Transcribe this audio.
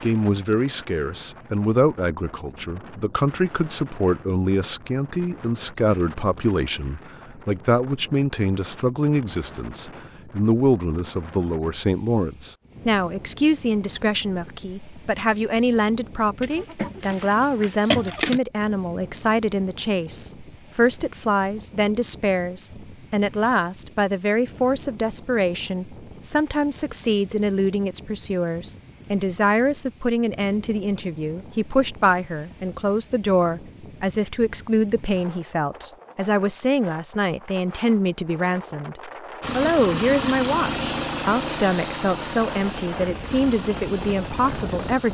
Game was very scarce, and without agriculture, the country could support only a scanty and scattered population, like that which maintained a struggling existence in the wilderness of the lower St. Lawrence. Now, excuse the indiscretion, Marquis, but have you any landed property? Danglars resembled a timid animal excited in the chase. First it flies, then despairs, and at last, by the very force of desperation, sometimes succeeds in eluding its pursuers. And desirous of putting an end to the interview, he pushed by her and closed the door, as if to exclude the pain he felt. As I was saying last night, they intend me to be ransomed. Hello, here is my watch. Al's stomach felt so empty that it seemed as if it would be impossible ever